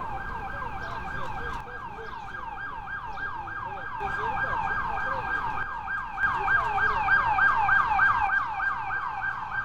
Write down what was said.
(no speech)